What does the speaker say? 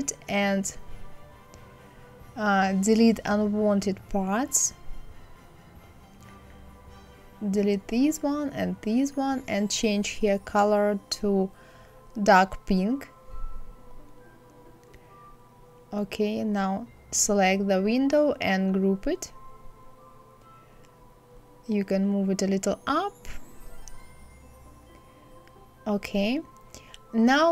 and delete unwanted parts. Delete this one and change here color to dark pink. Okay, now select the window and group it. You can move it a little up. Okay, now